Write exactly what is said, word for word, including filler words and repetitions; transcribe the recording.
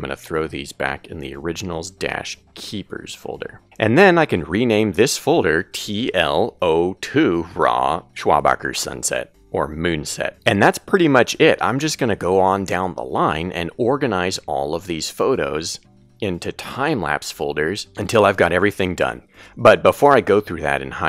I'm going to throw these back in the originals-keepers folder. And then I can rename this folder T L O two raw Schwabacher sunset or moonset. And that's pretty much it. I'm just going to go on down the line and organize all of these photos into time-lapse folders until I've got everything done. But before I go through that and